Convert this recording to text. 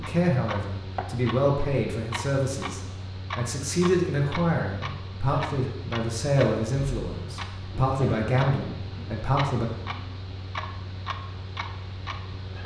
Care, however, to be well paid for his services, and succeeded in acquiring, partly by the sale of his influence, partly by gambling, and partly by